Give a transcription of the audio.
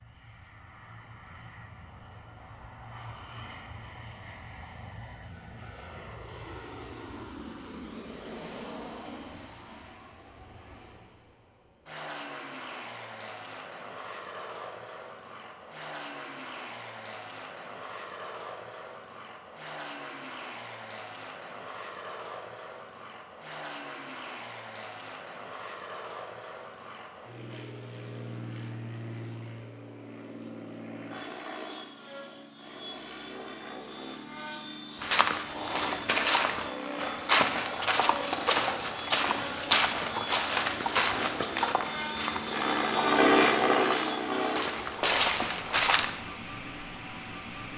(no speech)